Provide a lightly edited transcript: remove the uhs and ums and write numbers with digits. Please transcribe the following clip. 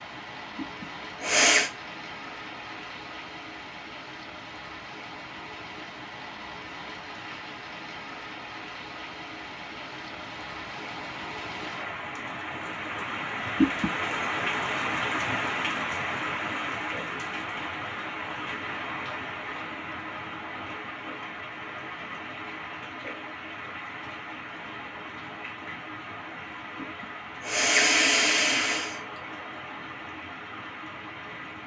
(no speech)